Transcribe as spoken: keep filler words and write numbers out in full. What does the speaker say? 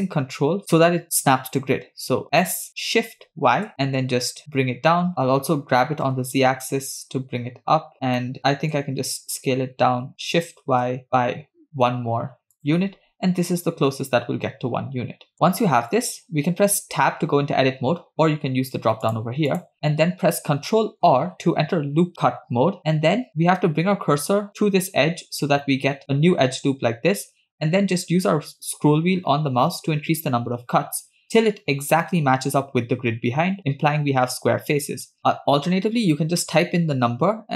control so that it snaps to grid. So S, shift Y, and then just bring it down. I'll also grab it on the Z axis to bring it up. And I think I can just scale it down, shift Y by one more unit. And this is the closest that will get to one unit. Once you have this, we can press tab to go into edit mode, or you can use the drop down over here, and then press control R to enter loop cut mode. And then we have to bring our cursor to this edge so that we get a new edge loop like this, and then just use our scroll wheel on the mouse to increase the number of cuts till it exactly matches up with the grid behind, implying we have square faces. Uh, alternatively, you can just type in the number